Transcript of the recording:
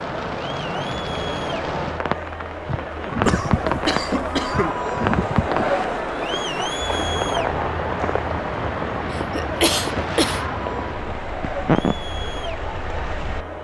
(no speech)